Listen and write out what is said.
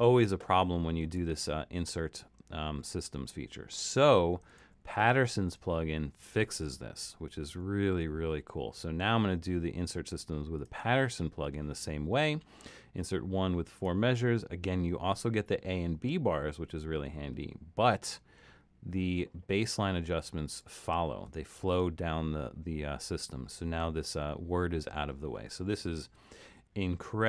always a problem when you do this insert systems feature. So Patterson's plugin fixes this, which is really, really cool. So now I'm going to do the insert systems with a Patterson plugin the same way. Insert 1 with 4 measures. Again, you also get the A and B bars, which is really handy, but the baseline adjustments follow. They flow down the system. So now this word is out of the way. So this is incredible.